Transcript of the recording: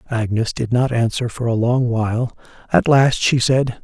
Agnes did not answer for a long while. At last she said,